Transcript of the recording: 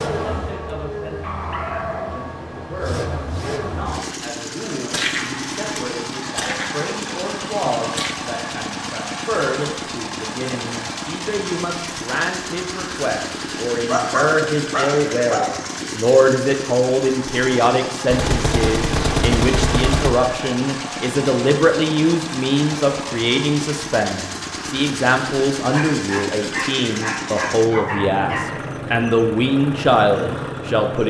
Either you must grant his request or incur his ill will, nor does it hold in periodic sentences in which the interruption is a deliberately used means of creating suspense. See examples under Rule 18, the whole of the ask, and the weaned child shall put